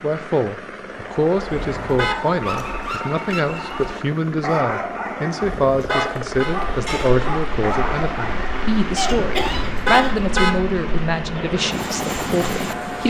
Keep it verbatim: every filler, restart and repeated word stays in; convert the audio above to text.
Wherefore, a cause which is called final is nothing else but human desire, insofar as it is considered as the original cause of anything. Be the story, rather than its remoter imaginative issues like poultry.